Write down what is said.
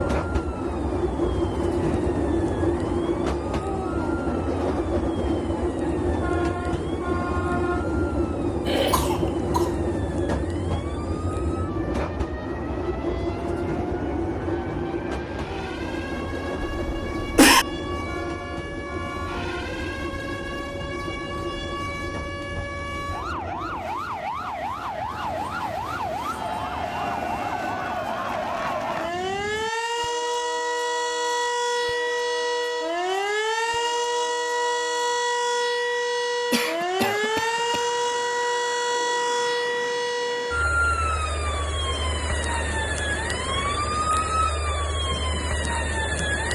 (no speech)